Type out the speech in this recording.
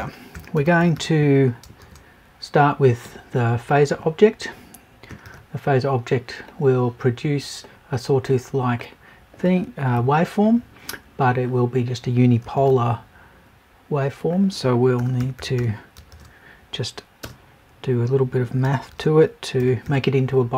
We're going to start with the phaser object. The phaser object will produce a sawtooth-like waveform, but it will be just a unipolar waveform, so we'll need to just do a little bit of math to it to make it into a